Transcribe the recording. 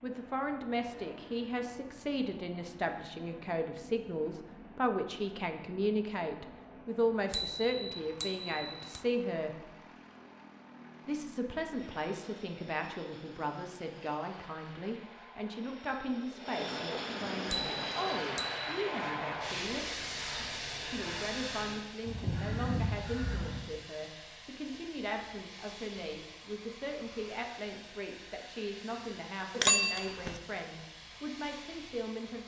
With the foreign domestic, he has succeeded in establishing a code of signals by which he can communicate, with almost a certainty of being able to see her. "This is a pleasant place to think about your little brother," said Guy, kindly, and she looked up in his face and exclaimed, "Oh, you know about Juliet." Filled, by Miss Linton no longer has influence with her, the continued absence of her niece, with the certainty at length reached that she is not in the house of any neighbouring friend, would make concealment of